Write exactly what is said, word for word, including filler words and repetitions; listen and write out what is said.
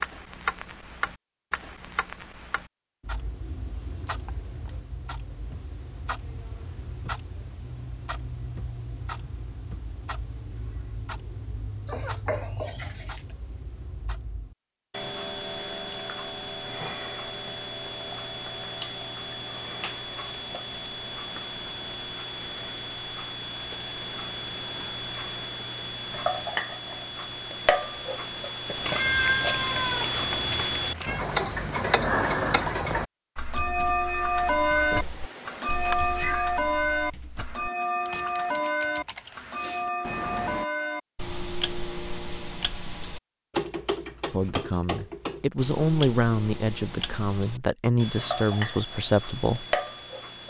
The common. It was only round the edge of the common that any disturbance was perceptible.